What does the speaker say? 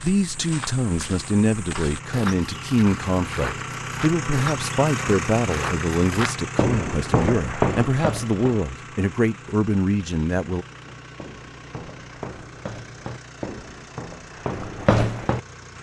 These two tongues must inevitably come into keen conflict. They will perhaps fight their battle for the linguistic conquest of Europe, and perhaps of the world, in a great urban region that will...